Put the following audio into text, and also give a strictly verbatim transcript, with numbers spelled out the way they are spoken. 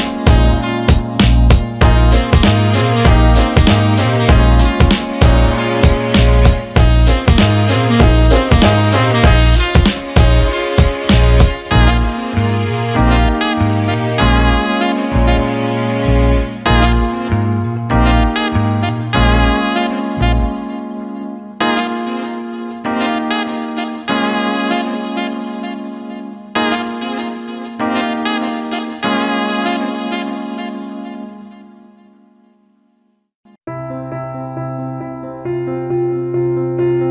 (no speech)